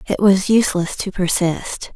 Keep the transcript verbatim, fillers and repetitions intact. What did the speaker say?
It was useless to persist.